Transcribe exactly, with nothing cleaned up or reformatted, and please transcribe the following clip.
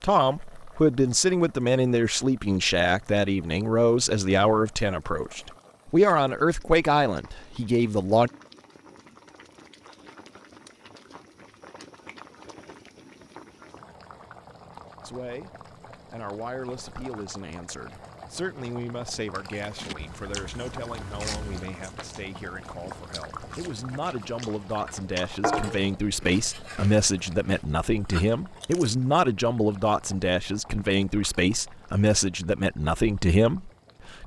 Tom, who had been sitting with the men in their sleeping shack that evening, rose as the hour of ten approached. "We are on Earthquake Island," he gave the launch. way, and our wireless appeal isn't answered. Certainly we must save our gasoline, for there is no telling how long we may have to stay here and call for help. It was not a jumble of dots and dashes conveying through space a message that meant nothing to him. It was not a jumble of dots and dashes conveying through space a message that meant nothing to him.